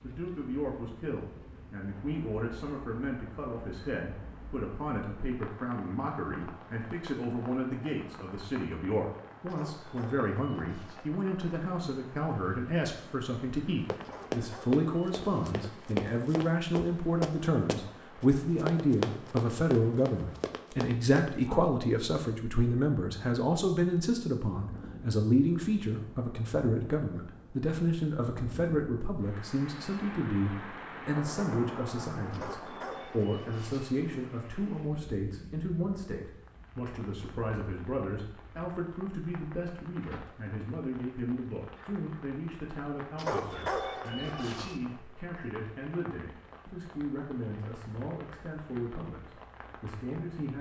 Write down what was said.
The Duke of York was killed, and the Queen ordered some of her men to cut off his head, put upon it a paper crown in mockery, and fix it over one of the gates of the city of York. Once, when very hungry, he went into the house of a cowherd and asked for something to eat. This fully corresponds, in every rational import of the terms, with the idea of a federal government. An exact equality of suffrage between the members has also been insisted upon as a leading feature of a confederate government. The definition of a confederate republic seems simply to be an assemblage of societies, or an association of two or more states into one state. Much to the surprise of his brothers, Alfred proved to be the best reader, and his mother gave him the book. Soon they reached the town of Alcacer, and after a siege, captured it and lived in it. Montesquieu recommends a small extent for republics. The standards he has